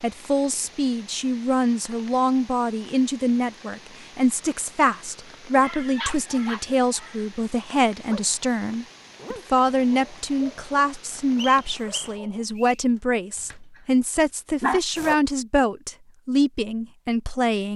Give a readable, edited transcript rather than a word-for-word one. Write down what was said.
At full speed, she runs her long body into the network and sticks fast, rapidly twisting her tail screw both ahead and astern. Father Neptune clasps him rapturously in his wet embrace and sets the fish around his boat, leaping and playing.